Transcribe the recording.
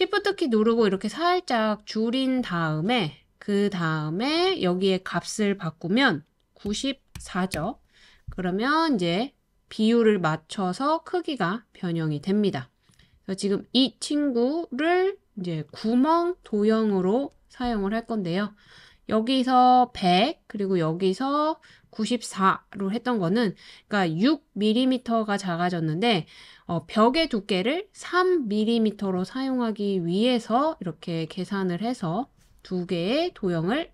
Shift 키 누르고 이렇게 살짝 줄인 다음에 그 다음에 여기에 값을 바꾸면 94죠. 그러면 이제 비율을 맞춰서 크기가 변형이 됩니다. 그래서 지금 이 친구를 이제 구멍 도형으로 사용을 할 건데요. 여기서 100 그리고 여기서 94로 했던 거는 그러니까 6mm가 작아졌는데 벽의 두께를 3mm로 사용하기 위해서 이렇게 계산을 해서 두 개의 도형을